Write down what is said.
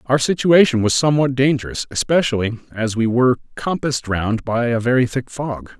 Our situation was somewhat dangerous, especially as we were compassed round by a very thick fog.